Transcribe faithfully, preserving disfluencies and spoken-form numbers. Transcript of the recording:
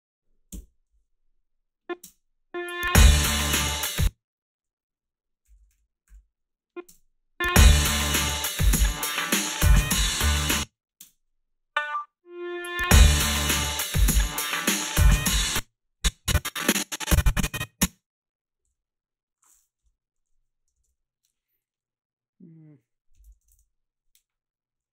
(no speech)